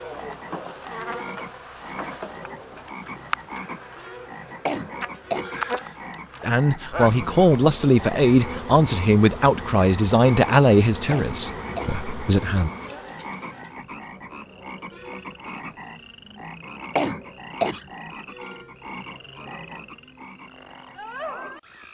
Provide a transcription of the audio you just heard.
And, while he called lustily for aid, answered him with outcries designed to allay his terrors. Was at hand.